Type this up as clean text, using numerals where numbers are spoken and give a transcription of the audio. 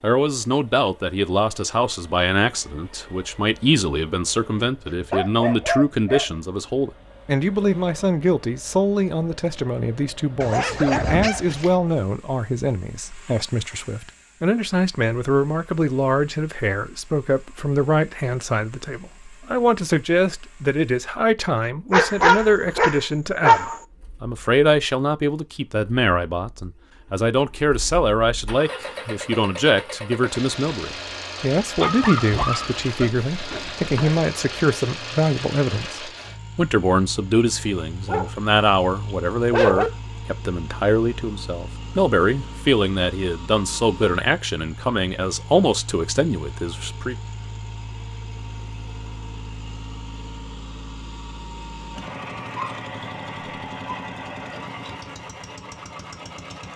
There was no doubt that he had lost his houses by an accident, which might easily have been circumvented if he had known the true conditions of his holding. And you believe my son guilty solely on the testimony of these two boys, who, as is well known, are his enemies? Asked Mr. Swift. An undersized man with a remarkably large head of hair spoke up from the right-hand side of the table. I want to suggest that it is high time we sent another expedition to Alma. I'm afraid I shall not be able to keep that mare I bought, and as I don't care to sell her, I should like, if you don't object, to give her to Miss Milbury. Yes, what did he do? Asked the chief eagerly, thinking he might secure some valuable evidence. Winterbourne subdued his feelings, and from that hour, whatever they were, kept them entirely to himself. Milbury, feeling that he had done so good an action in coming as almost to extenuate his